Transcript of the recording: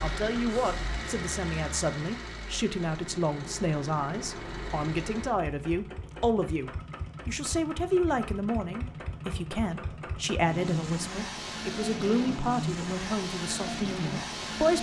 "I'll tell you what," said the Semiad suddenly, shooting out its long snail's eyes. "I'm getting tired of you. All of you." "You shall say whatever you like in the morning, if you can," she added in a whisper. It was a gloomy party that went home to the soft evening. "Boys,